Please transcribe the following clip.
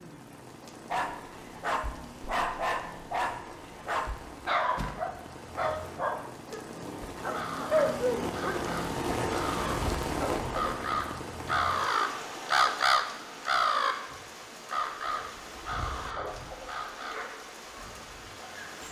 (no speech)